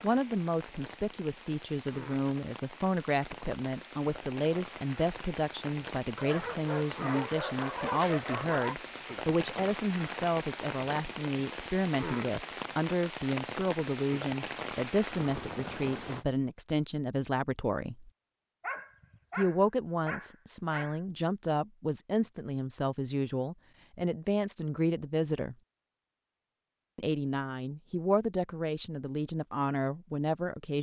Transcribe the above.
One of the most conspicuous features of the room is the phonograph equipment on which the latest and best productions by the greatest singers and musicians can always be heard, but which Edison himself is everlastingly experimenting with, under the incurable delusion that this domestic retreat is but an extension of his laboratory. He awoke at once, smiling, jumped up, was instantly himself as usual, and advanced and greeted the visitor. In 1889, he wore the decoration of the Legion of Honor whenever occasion